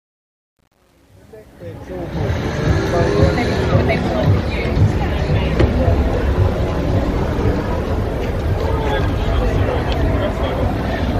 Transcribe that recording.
(no speech)